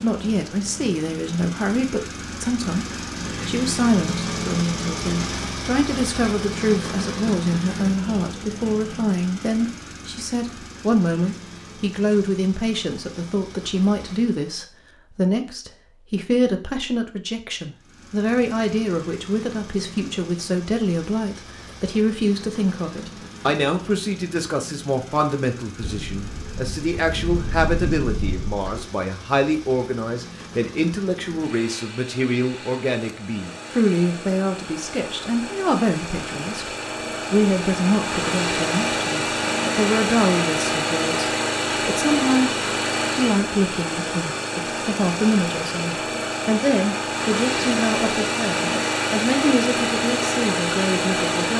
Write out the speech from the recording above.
Not yet, I see there is no hurry, but sometime. She was silent for a minute or two, trying to discover the truth as it was in her own heart before replying. Then she said, "One moment, he glowed with impatience at the thought that she might do this. The next, he feared a passionate rejection, the very idea of which withered up his future with so deadly a blight that he refused to think of it. I now proceed to discuss his more fundamental position as to the actual habitability of Mars by a highly organized and intellectual race of material organic beings. Truly, if they are to be sketched, and they are very picturesque, we had better not put it off very much to it, for we're a dull list of words. But somehow, he liked looking at them for half a minute or so, and then, rejecting our offered prayer, and making as if he could not see her grave look at her